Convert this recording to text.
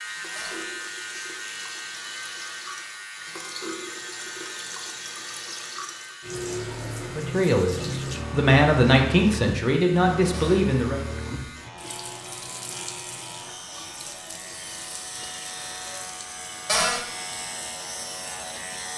Materialism. The man of the 19th century did not disbelieve in the revolution.